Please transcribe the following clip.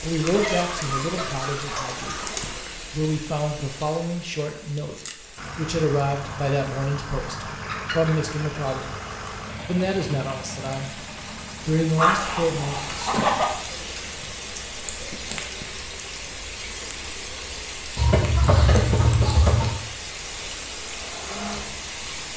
We rode back to the little cottage in Albury, where we found the following short note, which had arrived by that morning's post, from Mr. McCarty. "But that is not all," said I. "During the last fortnight,